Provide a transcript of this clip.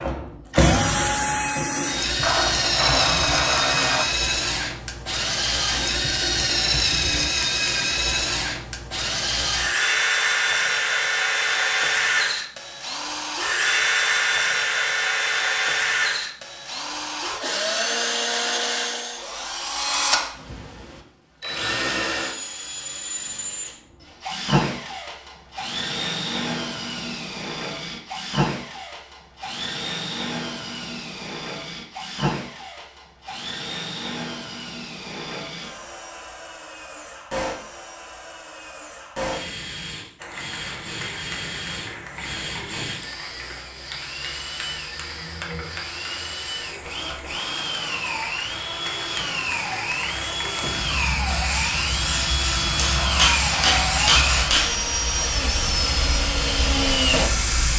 (no speech)